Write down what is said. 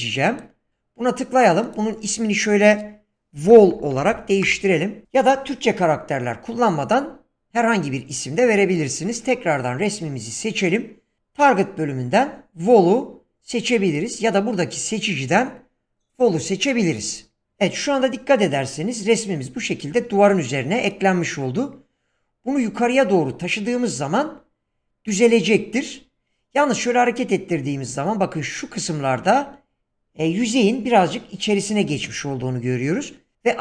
seçeceğim. Buna tıklayalım. Bunun ismini şöyle Wall olarak değiştirelim. Ya da Türkçe karakterler kullanmadan herhangi bir isim de verebilirsiniz. Tekrardan resmimizi seçelim. Target bölümünden Wall'u seçebiliriz. Ya da buradaki seçiciden Wall'u seçebiliriz. Evet, şu anda dikkat ederseniz resmimiz bu şekilde duvarın üzerine eklenmiş oldu. Bunu yukarıya doğru taşıdığımız zaman düzelecektir. Yalnız şöyle hareket ettirdiğimiz zaman bakın şu kısımlarda yüzeyin birazcık içerisine geçmiş olduğunu görüyoruz.